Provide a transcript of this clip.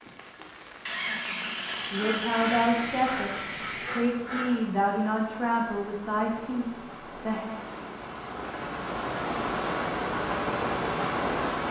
Look how thou steppest. Take heed thou do not trample with thy feet the